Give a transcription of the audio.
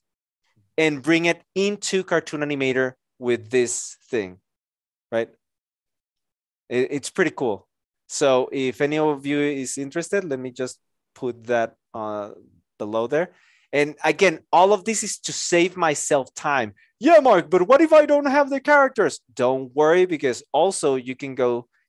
and bring it into Cartoon Animator with this thing, right? It's pretty cool. So if any of you is interested, let me just put that below there. And again, all of this is to save myself time. Yeah, Mark, but what if I don't have the characters? Don't worry, because also you can go